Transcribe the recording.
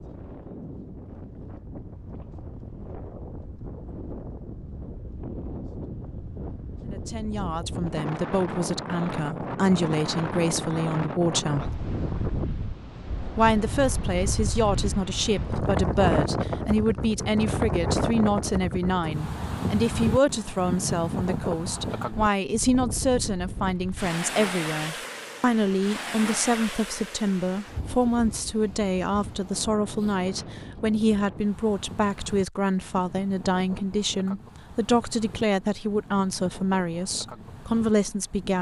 At 10 yards from them, the boat was at anchor, undulating gracefully on the water. Why, in the first place, his yacht is not a ship, but a bird, and he would beat any frigate 3 knots in every 9. And if he were to throw himself on the coast, why, is he not certain of finding friends everywhere? Finally, on the 7th of September, 4 months to a day after the sorrowful night when he had been brought back to his grandfather in a dying condition, the doctor declared that he would answer for Marius. Convalescence began.